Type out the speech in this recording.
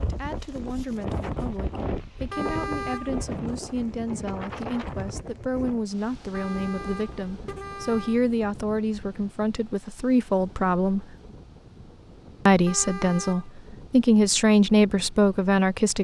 To add to the wonderment of the public, it came out in the evidence of Lucien Denzel at the inquest that Berwin was not the real name of the victim, so here the authorities were confronted with a threefold problem. "Mighty," said Denzel, thinking his strange neighbor spoke of anarchistic